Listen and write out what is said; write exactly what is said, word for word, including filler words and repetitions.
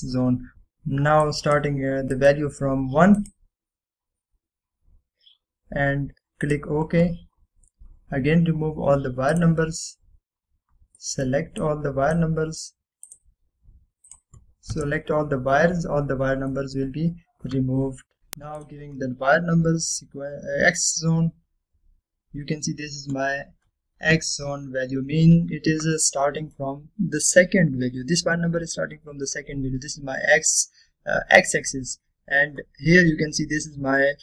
zone. Now starting here the value from one and click OK. Again remove all the wire numbers, select all the wire numbers, select all the wires, all the wire numbers will be removed. Now giving the wire numbers X zone, you can see this is my X zone value, mean it is uh, starting from the second value. This wire number is starting from the second value. This is my X uh, X axis, and here you can see this is my